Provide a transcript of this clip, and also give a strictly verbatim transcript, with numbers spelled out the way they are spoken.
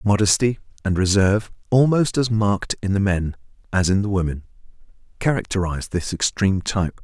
modesty and reserve, almost as marked in the men as in the women, characterized this extreme type.